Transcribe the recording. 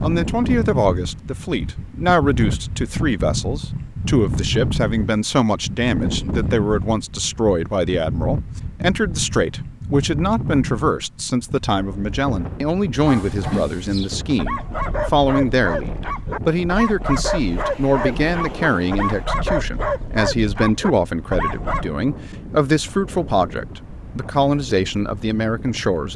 On the 20th of August, the fleet, now reduced to 3 vessels, 2 of the ships having been so much damaged that they were at once destroyed by the Admiral, entered the strait, which had not been traversed since the time of Magellan. He only joined with his brothers in the scheme, following their lead. But he neither conceived nor began the carrying and execution, as he has been too often credited with doing, of this fruitful project, the colonization of the American shores